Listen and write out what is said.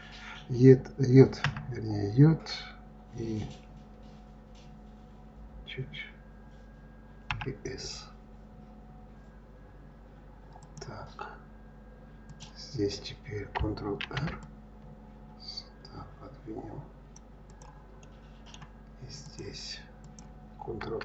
йод и S. Так, здесь теперь Ctrl-R. Так, подвинем. И здесь Ctrl